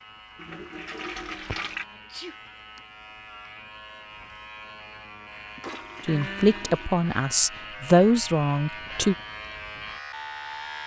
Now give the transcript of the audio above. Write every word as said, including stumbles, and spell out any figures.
To inflict upon us those wrongs to